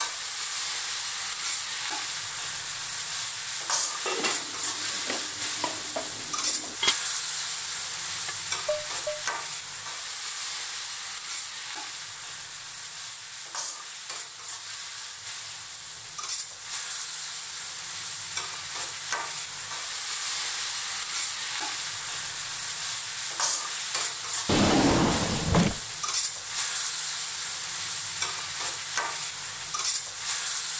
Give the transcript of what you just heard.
(no speech)